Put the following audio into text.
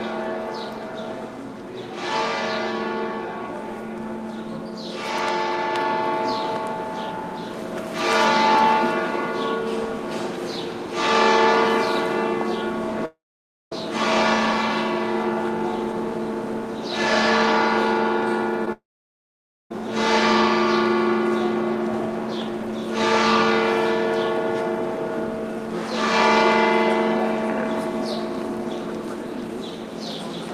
(no speech)